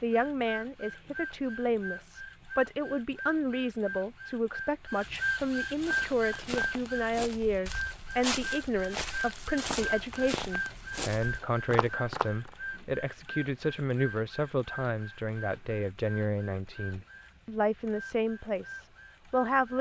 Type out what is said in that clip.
The young man is hitherto blameless, but it would be unreasonable to expect much from the immaturity of juvenile years, and the ignorance of princely education." And, contrary to custom, it executed such a manoeuvre several times during that day of January 19. Life in the same place will have